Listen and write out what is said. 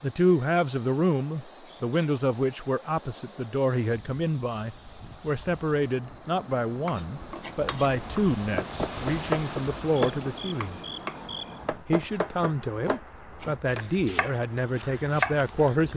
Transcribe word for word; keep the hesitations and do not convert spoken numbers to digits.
The two halves of the room, the windows of which were opposite the door he had come in by, were separated not by one, but by two nets reaching from the floor to the ceiling. He should come to him, but that deer had never taken up their quarters